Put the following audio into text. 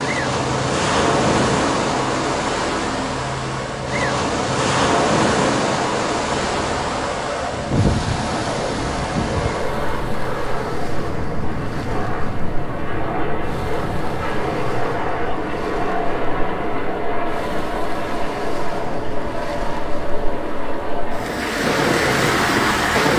(no speech)